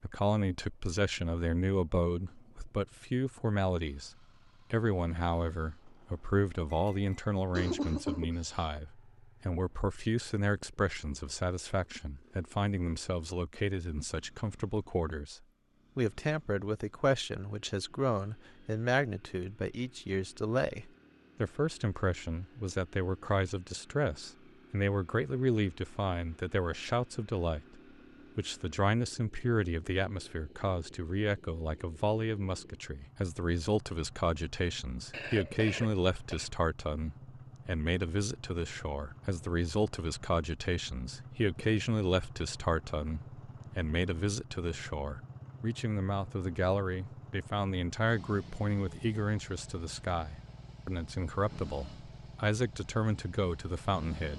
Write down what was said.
The colony took possession of their new abode with but few formalities. Everyone, however, approved of all the internal arrangements of Nina's hive, and were profuse in their expressions of satisfaction at finding themselves located in such comfortable quarters. We have tampered with a question which has grown in magnitude by each year's delay. Their first impression was that they were cries of distress, and they were greatly relieved to find that there were shouts of delight, which the dryness and purity of the atmosphere caused to re-echo like a volley of musketry. As the result of his cogitations, he occasionally left his tartan and made a visit to the shore. Reaching the mouth of the gallery, they found the entire group pointing with eager interest to the sky. And it's incorruptible. Isaac determined to go to the fountainhead